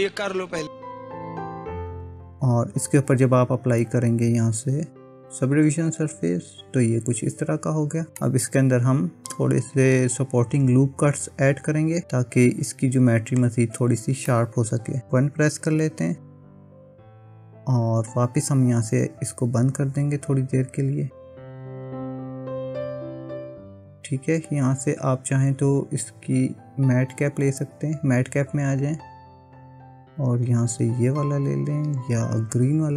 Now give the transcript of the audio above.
ये कर लो पहले। और इसके ऊपर जब आप अप्लाई करेंगे यहाँ से सबडिविजन सरफेस, तो ये कुछ इस तरह का हो गया। अब इसके अंदर हम थोड़े से सपोर्टिंग लूप कट्स ऐड करेंगे ताकि इसकी ज्योमेट्री मज़ीद थोड़ी सी शार्प हो सके। 1 प्रेस कर लेते हैं और वापस हम यहाँ से इसको बंद कर देंगे थोड़ी देर के लिए। ठीक है, यहाँ से आप चाहें तो इसकी मैट कैप ले सकते हैं। मैट कैप में आ जाएं और यहाँ से ये वाला ले लें या ग्रीन वाला।